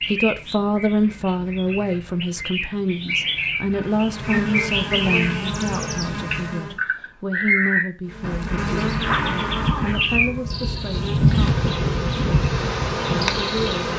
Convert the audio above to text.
He got farther and farther away from his companions, and at last found himself alone in a dark part of the wood, where he never before had been, and the fellow was persuaded to part with him for a shilling, and with a real